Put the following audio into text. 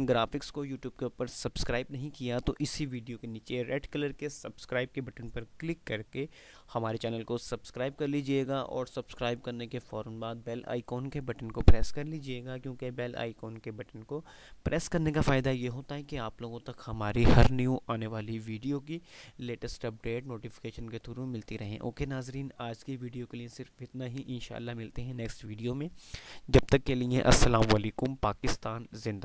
Graphics को YouTube के ऊपर सब्सक्राइब नहीं किया तो इसी वीडियो के नीचे रेड कलर के सब्सक्राइब के बटन पर क्लिक करके हमारे चैनल को सब्सक्राइब कर लीजिएगा और सब्सक्राइब करने के फ़ौरन बाद बेल आइकॉन के बटन को प्रेस कर लीजिएगा, क्योंकि बेल आइकॉन के बटन को प्रेस करने का फ़ायदा ये होता है कि आप लोगों तक हमारी हर न्यू आने वाली वीडियो की लेटेस्ट अपडेट नोटिफिकेशन के थ्रू मिलती रहें। ओके नाजरीन, आज की वीडियो के लिए सिर्फ इतना ही। इंशाल्लाह मिलते हैं नेक्स्ट वीडियो में। जब तक के लिए अस्सलाम वालेकुम। पाकिस्तान जिंदा।